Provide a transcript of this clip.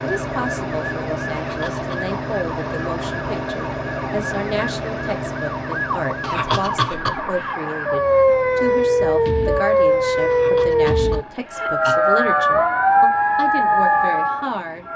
It is possible for Los Angeles to lay hold of the motion picture as our national textbook in art as Boston appropriated to herself the guardianship of the national textbooks of literature. I didn't work very hard,